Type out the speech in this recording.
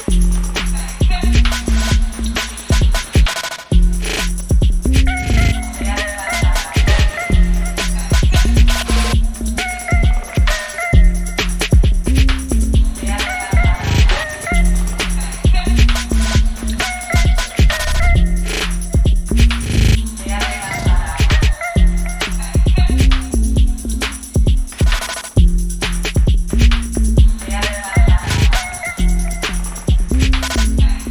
(no speech)